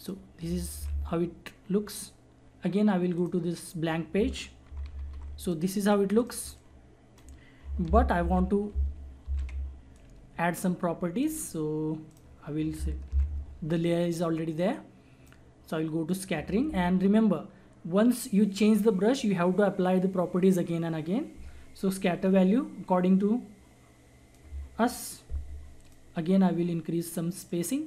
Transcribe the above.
So this is how it looks. Again I will go to this blank page. So this is how it looks, but I want to add some properties. So I will say the layer is already there, so I will go to scattering, and remember, once you change the brush you have to apply the properties again and again. So scatter value according to us, again I will increase some spacing.